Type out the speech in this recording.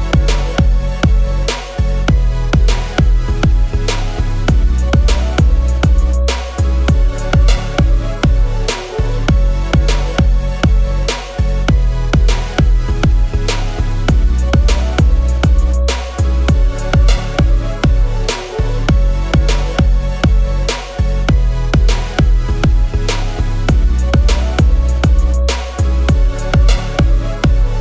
(no speech)